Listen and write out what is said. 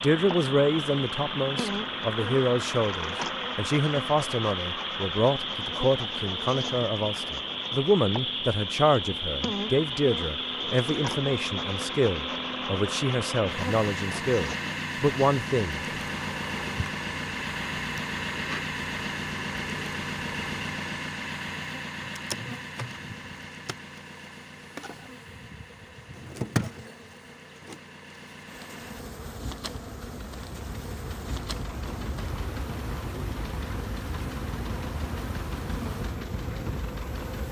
Deirdre was raised on the topmost of the heroes' shoulders, and she and her foster mother were brought to the court of King Connachar of Ulster. The woman that had charge of her gave Deirdre every information and skill of which she herself had knowledge and skill, but one thing.